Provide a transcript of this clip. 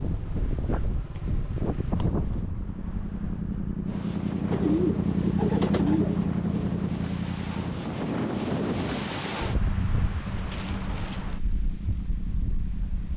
(no speech)